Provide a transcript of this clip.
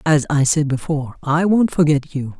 As I said before, I won't forget you.